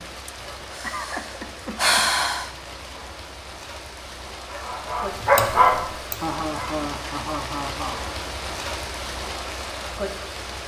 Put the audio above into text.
(no speech)